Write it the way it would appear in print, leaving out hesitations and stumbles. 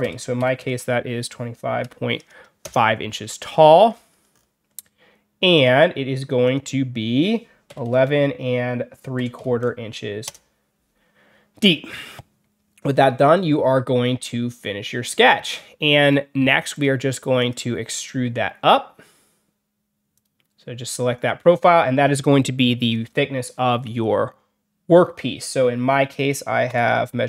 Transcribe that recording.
ring. So in my case, that is 25.5 inches tall. And it is going to be 11 3/4 inches deep. With that done, you are going to finish your sketch. And next, we are just going to extrude that up. So just select that profile, and that is going to be the thickness of your workpiece. So in my case, I have measured